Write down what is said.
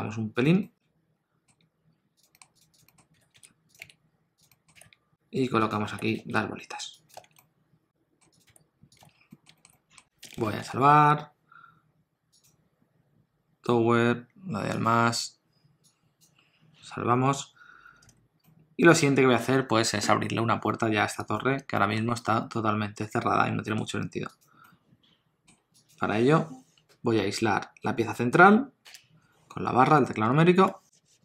un pelín. Y colocamos aquí las bolitas. Voy a salvar. Tower, le doy al más. Salvamos. Y lo siguiente que voy a hacer pues es abrirle una puerta ya a esta torre, que ahora mismo está totalmente cerrada y no tiene mucho sentido. Para ello voy a aislar la pieza central con la barra del teclado numérico